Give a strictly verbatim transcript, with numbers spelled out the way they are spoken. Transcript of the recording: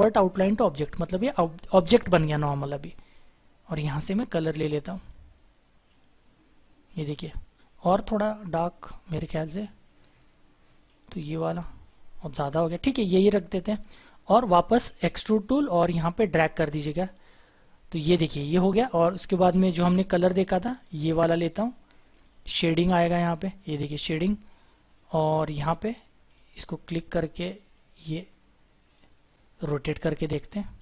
Convert outline to object, मतलब ये object बन गया नॉर्मल अभी। और यहाँ से मैं कलर ले लेता हूँ, ये देखिए, और थोड़ा डार्क मेरे ख्याल से, तो ये वाला और ज़्यादा हो गया, ठीक है यही रख देते हैं। और वापस एक्सट्रूड टूल और यहाँ पे ड्रैग कर दीजिएगा, तो ये देखिए ये हो गया। और उसके बाद में जो हमने कलर देखा था ये वाला लेता हूँ, शेडिंग आएगा यहाँ पे, ये देखिए शेडिंग, और यहाँ पे इसको क्लिक करके ये रोटेट करके देखते हैं,